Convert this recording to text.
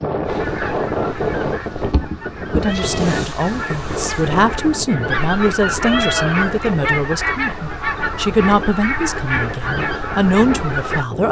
Could understand all this, would have to assume that Mademoiselle Stangerson knew that the murderer was coming. She could not prevent his coming again, unknown to her father,